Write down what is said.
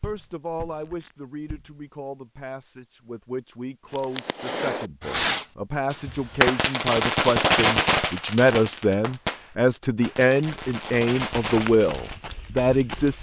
First of all, I wish the reader to recall the passage with which we closed the second book, a passage occasioned by the question which met us then as to the end and aim of the will that exists